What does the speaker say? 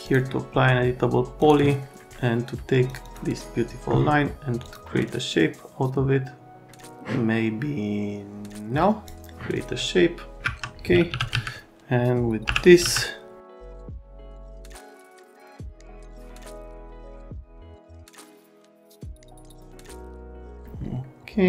here to apply an editable poly and to take this beautiful line and to create a shape out of it. Maybe no, create a shape. Okay, and with this